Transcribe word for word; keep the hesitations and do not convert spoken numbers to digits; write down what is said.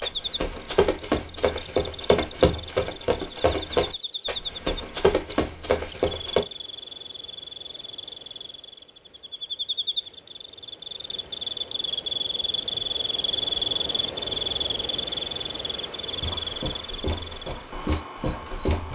(no speech)